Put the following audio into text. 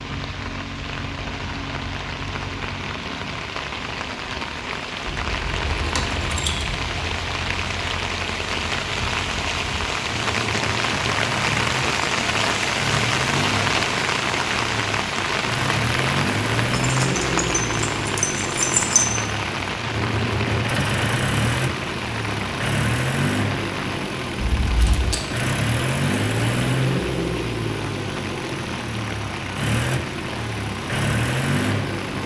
(no speech)